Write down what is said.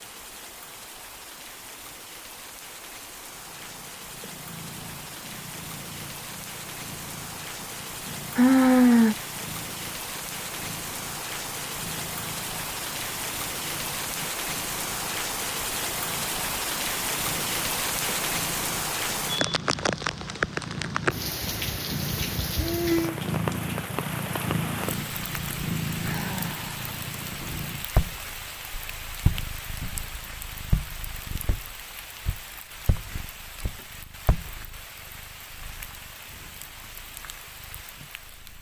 (no speech)